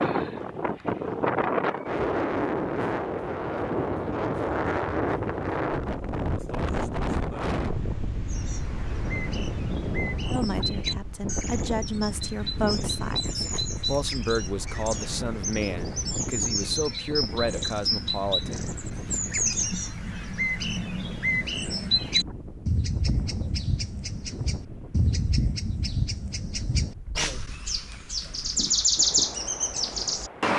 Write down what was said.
Oh, my dear Captain, a judge must hear both sides. Felsenburgh was called the Son of Man because he was so purebred a cosmopolitan.